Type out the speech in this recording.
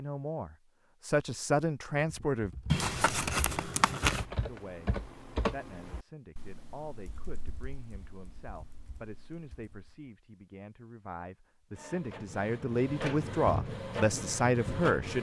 no more. Such a sudden transport of away. Fetnah and the Syndic did all they could to bring him to himself, but as soon as they perceived he began to revive, the Syndic desired the lady to withdraw, lest the sight of her should